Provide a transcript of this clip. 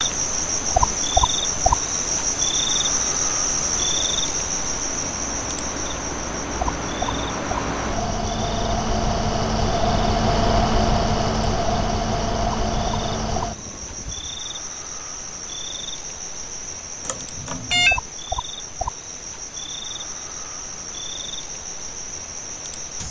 (no speech)